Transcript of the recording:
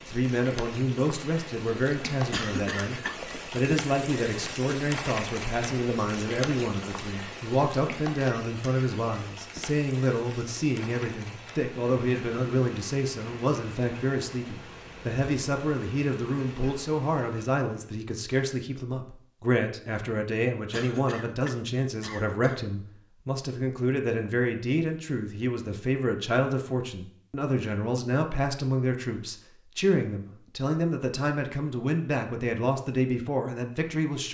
3 men upon whom most rested were very taciturn that night, but it is likely that extraordinary thoughts were passing in the minds of every one of the 3. He walked up and down in front of his wives, saying little, but seeing everything. Dick, although he had been unwilling to say so, was in fact very sleepy. The heavy supper and the heat of the room pulled so hard on his eyelids that he could scarcely keep them up. Grant, after a day in which any one of a dozen chances would have wrecked him, must have concluded that in very deed and truth he was the favorite child of fortune. And other generals now passed among their troops, cheering them, telling them that the time had come to win back what they had lost the day before, and that victory was sure.